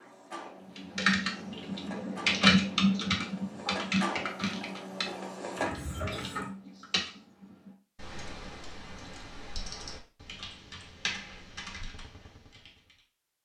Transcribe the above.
(no speech)